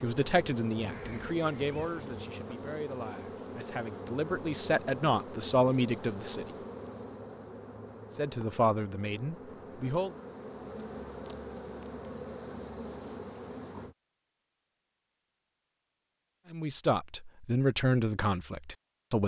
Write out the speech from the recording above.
He was detected in the act, and Creon gave orders that she should be buried alive, as having deliberately set at naught the solemn edict of the city. Said to the father of the maiden, "Behold, and we stopped, then returned to the conflict.